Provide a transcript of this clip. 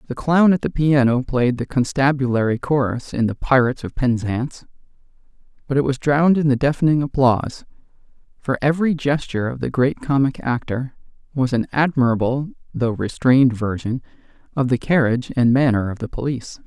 The clown at the piano played the constabulary chorus in The Pirates of Penzance, but it was drowned in the deafening applause, for every gesture of the great comic actor was an admirable, though restrained version, of the carriage and manner of the police.